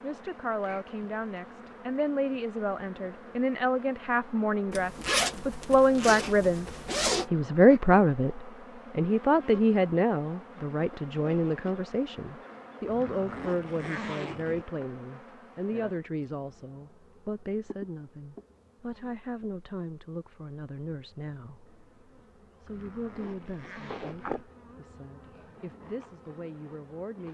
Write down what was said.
Mr. Carlyle came down next, and then Lady Isabel entered, in an elegant half-mourning dress, with flowing black ribbons. He was very proud of it, and he thought that he had now the right to join in the conversation. The old oak heard what he said very plainly, and the other trees also, but they said nothing. But I have no time to look for another nurse now. So you will do your best, I think, he said. If this is the way you reward me